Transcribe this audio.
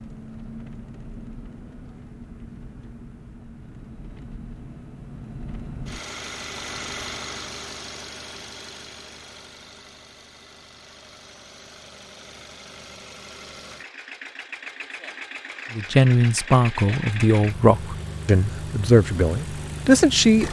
The genuine sparkle of the old rock. Observed Billy. Doesn't she